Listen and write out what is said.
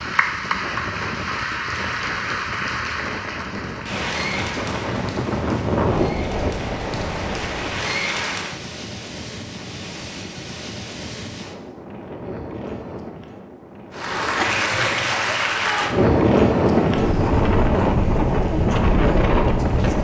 (no speech)